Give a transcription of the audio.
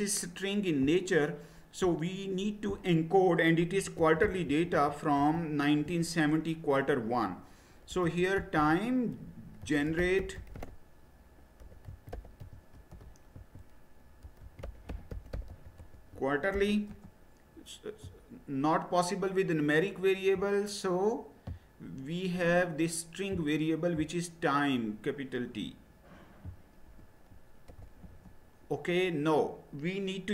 is string in nature, so we need to encode, and it is quarterly data from 1970 Q1. So here time generate quarterly, not possible with the numeric variable, so we have this string variable which is time, capital T. Okay, no, we need to